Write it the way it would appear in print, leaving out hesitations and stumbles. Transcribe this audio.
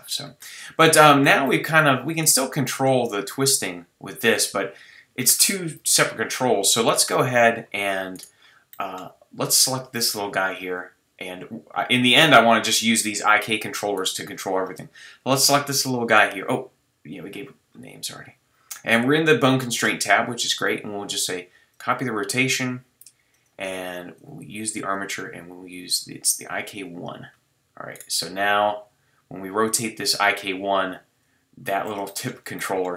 So, but now we can still control the twisting with this, but it's two separate controls. So let's go ahead and let's select this little guy here. And in the end, I want to just use these IK controllers to control everything. Let's select this little guy here. Oh, yeah, we gave names already. And we're in the bone constraint tab, which is great. And we'll just say copy the rotation, and we'll use the armature, and we'll use it's the IK1. All right. So now when we rotate this IK1, that little tip controller